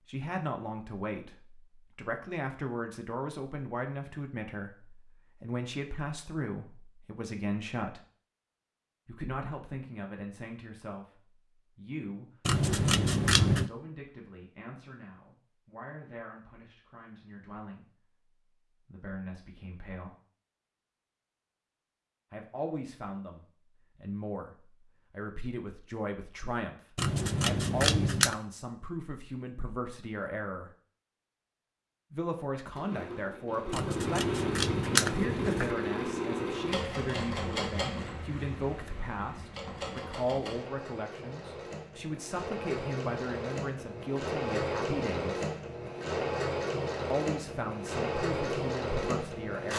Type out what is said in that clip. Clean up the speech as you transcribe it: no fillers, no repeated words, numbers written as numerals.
She had not long to wait. Directly afterwards, the door was opened wide enough to admit her, and when she had passed through, it was again shut. You could not help thinking of it and saying to yourself, "You, so vindictively, answer now. Why are there unpunished crimes in your dwelling?" The Baroness became pale. "I have always found them, and more. I repeat it with joy, with triumph. I have always found some proof of human perversity or error." Villefort's conduct, therefore, upon reflection, appeared to the Baroness as if she for their mutual event. She would invoke the past, recall old recollections. She would supplicate him by the remembrance of guilty yet happy days. Always found some proof of human perversity or error.